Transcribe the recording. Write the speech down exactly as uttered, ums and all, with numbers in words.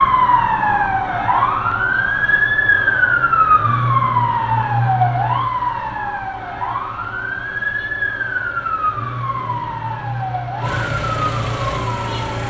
(no speech)